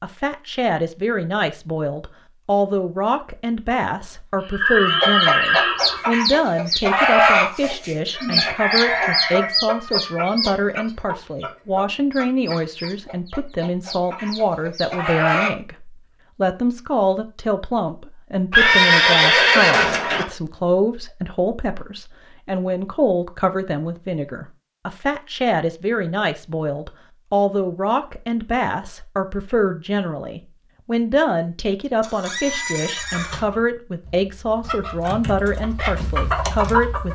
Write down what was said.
A fat shad is very nice boiled, although rock and bass are preferred generally. When done, take it up on a fish dish and cover it with egg sauce or drawn butter and parsley. Wash and drain the oysters and put them in salt and water that will bear an egg. Let them scald till plump and put them in a glass jar with some cloves and whole peppers, and when cold, cover them with vinegar. A fat shad is very nice boiled, although rock and bass are preferred generally. When done, take it up on a fish dish and cover it with egg sauce or drawn butter and parsley. Cover it with